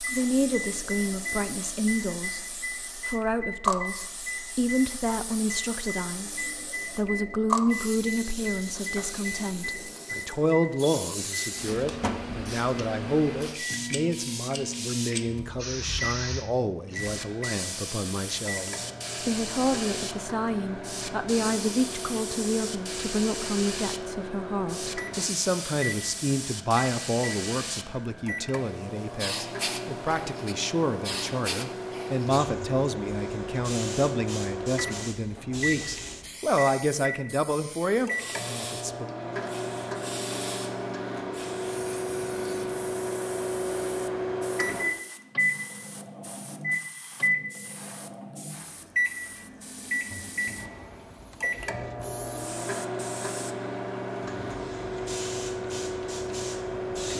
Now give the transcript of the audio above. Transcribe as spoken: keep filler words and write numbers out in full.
They needed this gleam of brightness indoors, for out of doors, even to their uninstructed eyes, there was a gloomy, brooding appearance of discontent. I toiled long to secure it, and now that I hold it, may its modest vermilion colors shine always like a lamp upon my shelves. They had hardly uttered the sighing that the eyes of each called to the other to bring up from the depths of her heart. This is some kind of a scheme to buy up all the works of public utility at Apex. We're practically sure of that charter, and Moffat tells me I can count on doubling my investment within a few weeks. Well, I guess I can double it for you. It's